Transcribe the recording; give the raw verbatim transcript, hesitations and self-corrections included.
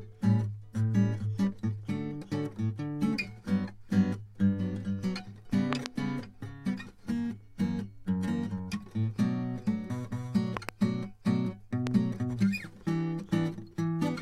(no speech)